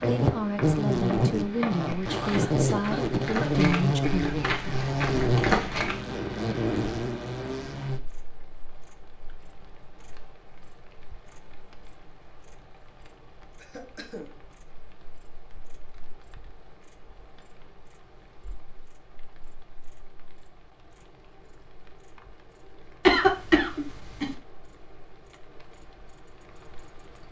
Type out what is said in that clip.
Rainforests led me to a window which faced the side of the great village below.